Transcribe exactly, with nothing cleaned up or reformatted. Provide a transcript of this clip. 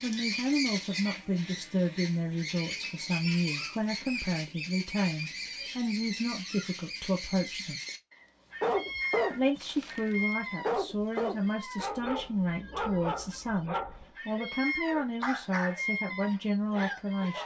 When these animals have not been disturbed in their resorts for some years, they are comparatively tame, and it is not difficult to approach them. At length she flew right up, soaring at a most astonishing rate towards the sun, while the company on every side set up one general acclamation.